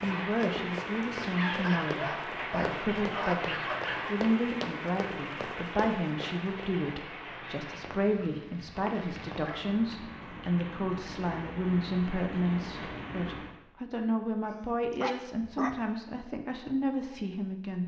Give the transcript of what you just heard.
Where she was really strong tomorrow, by a crippled beggar, willingly and bravely, but by him she would do it, just as bravely, in spite of his deductions, and the cold slime of women's impertinence. But I don't know where my boy is, and sometimes I think I shall never see him again.